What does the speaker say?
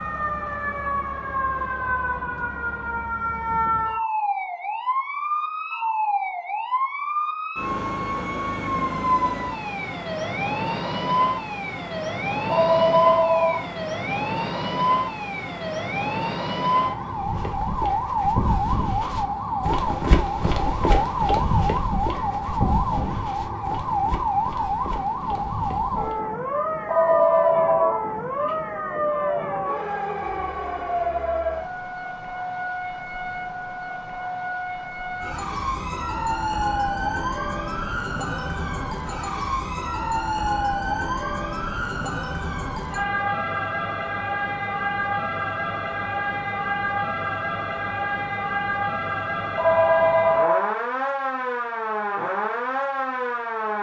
(no speech)